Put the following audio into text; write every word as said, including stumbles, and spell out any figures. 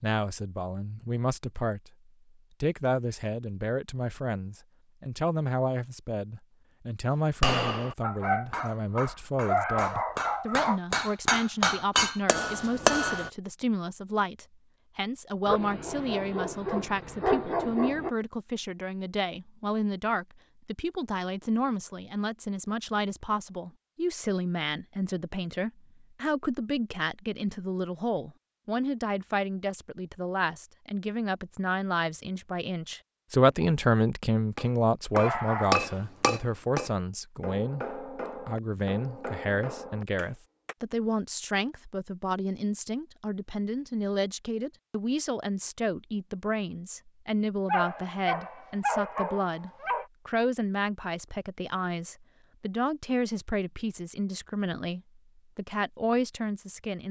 "Now," said Balin, "we must depart. Take thou this head and bear it to my friends, and tell them how I have sped, and tell my friends in Northumberland that my most foe is dead." The retina, or expansion of the optic nerve, is most sensitive to the stimulus of light. Hence a well-marked ciliary muscle contracts the pupil to a mere vertical fissure during the day, while in the dark the pupil dilates enormously and lets in as much light as possible. "You silly man," answered the painter. "How could the big cat get into the little hole?" "One who died fighting desperately to the last, and giving up its nine lives inch by inch." So at the interment came King Lot's wife Margausa, with her four sons, Gawain, Agravain, Gaheris, and Gareth. That they want strength, both of body and instinct, are dependent and ill-educated. The weasel and stoat eat the brains, and nibble about the head, and suck the blood. Crows and magpies peck at the eyes. The dog tears his prey to pieces indiscriminately. The cat always turns the skin